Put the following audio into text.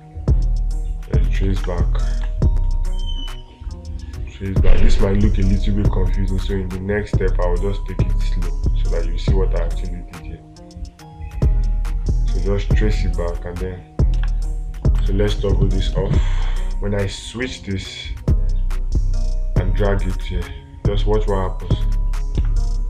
Trace back. This might look a little bit confusing, so in the next step I will just take it slow so that you see what I actually did here. So just trace it back, and then so let's toggle this off. When I switch this and drag it here, just watch what happens.